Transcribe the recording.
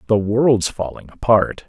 The world's falling apart.